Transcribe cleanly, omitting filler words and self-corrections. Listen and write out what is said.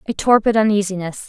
A torpid uneasiness.